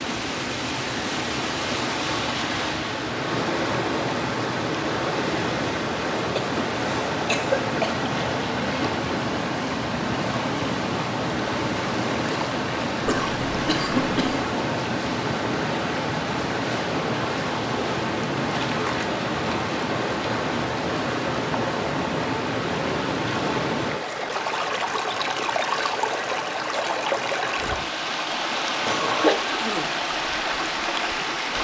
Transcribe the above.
(no speech)